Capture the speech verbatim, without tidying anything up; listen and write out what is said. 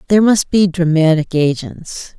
There must be dramatic agents,